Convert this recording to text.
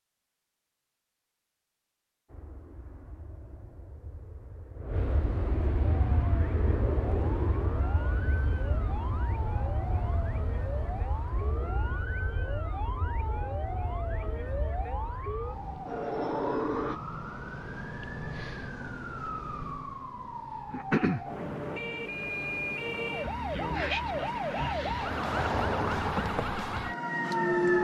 Your mission.